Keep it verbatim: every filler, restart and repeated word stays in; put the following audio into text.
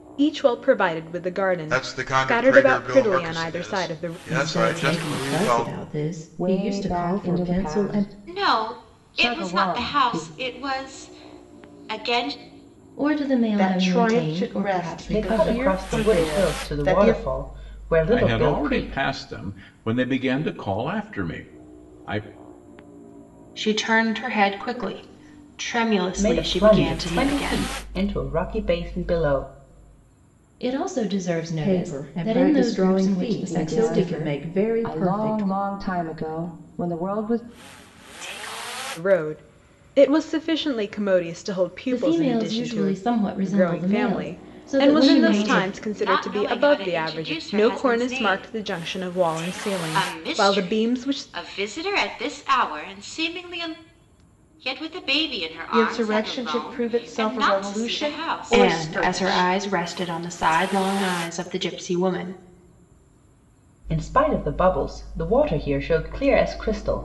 each well provided with a garden, That's the kind scattered of about prettily on either is. side of the room. Yes, I just fuss about this. We used to call for a pencil and... No, it was not the house. It was, again... Or to the Mail tank, or perhaps they cut across the wooded hills to the waterfall, where Little I had Bill already Creek. passed them when they began to call after me. I... She turned her head quickly. Tremulously, she began to look again. Into a rocky basin below. It also deserves notice that in those drawings in which the sexes differ, make very perfect. A long, long time ago, when the world was... The road. It was sufficiently commodious to hold pupils in addition to a growing family, so and was in those times considered to be above the average. No cornice marked the junction of wall and ceiling, while the beams which... A visitor at this hour, and seemingly... Un Yet with a baby in her arms, the insurrection should prove itself a revolution. And as her eyes rested on the sidelong eyes of the gypsy woman. In spite of the bubbles, the water here showed clear as crystal.